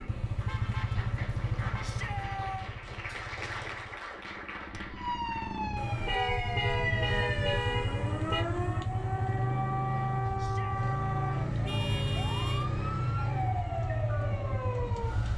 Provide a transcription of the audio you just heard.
(no speech)